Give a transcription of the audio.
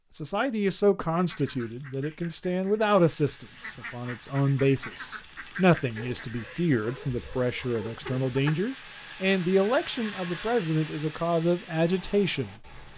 Society is so constituted that it can stand without assistance upon its own basis. Nothing is to be feared from the pressure of external dangers, and the election of the president is a cause of agitation